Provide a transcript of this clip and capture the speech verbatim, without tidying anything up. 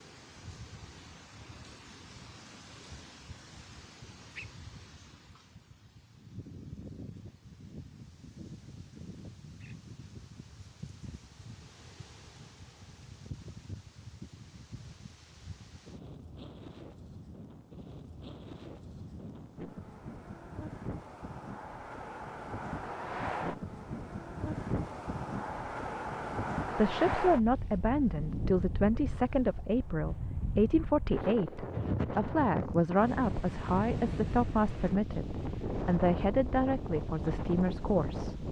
The ships were not abandoned till the twenty-second of April, eighteen forty-eight. A flag was run up as high as the topmast permitted, and they headed directly for the steamer's course.